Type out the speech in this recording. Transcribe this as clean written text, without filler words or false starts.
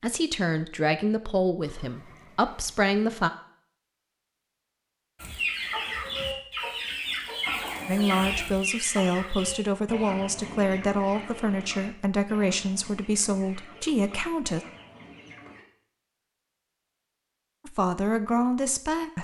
As he turned, dragging the pole with him, up sprang the fowl. Large bills of sale posted over the walls declared that all the furniture and decorations were to be sold. Gee, a countess! Her father a grand espace.